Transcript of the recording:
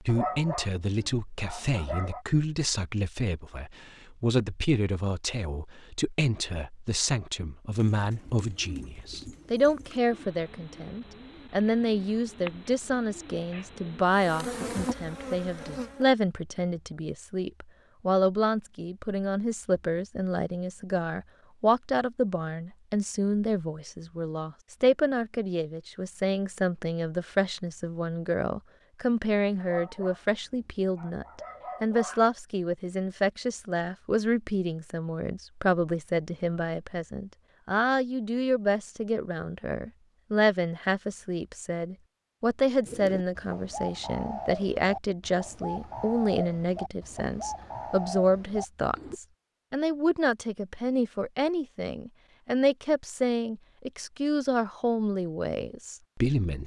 To enter the little café in the cul-de-sac-Lefebvre was at the period of our tale to enter the sanctum of a man of genius. They don't care for their contempt, and then they use their dishonest gains to buy off the contempt they have done. Levin pretended to be asleep, while Oblonsky, putting on his slippers and lighting a cigar, walked out of the barn, and soon their voices were lost. Stepan Arkadyevitch was saying something of the freshness of one girl, comparing her to a freshly peeled nut, and Veslovsky, with his infectious laugh, was repeating some words, probably said to him by a peasant. "Ah, you do your best to get round her." Levin, half asleep, said what they had said in the conversation, that he acted justly only in a negative sense, absorbed his thoughts. And they would not take a penny for anything, and they kept saying, "Excuse our homely ways." Biliment